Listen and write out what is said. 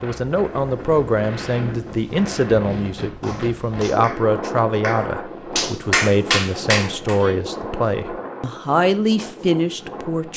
There was a note on the program saying that the incidental music would be from the opera Traviata, which was made from the same story as the play. A highly finished portrait